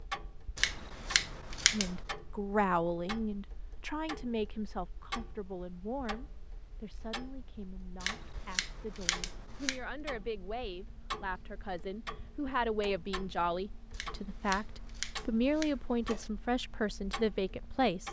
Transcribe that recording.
and growling and trying to make himself comfortable and warm, there suddenly came a knock at the door. "When you're under a big wave," laughed her cousin, who had a way of being jolly, to the fact, but merely appointed some fresh person to the vacant place.